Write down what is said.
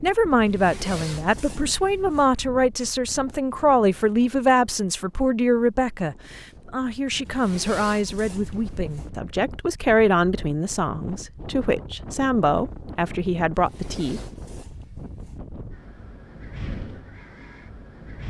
Never mind about telling that, but persuade Mama to write to Sir Something Crawley for leave of absence for poor dear Rebecca. Ah, here she comes, her eyes red with weeping. The subject was carried on between the songs, to which Sambo, after he had brought the tea,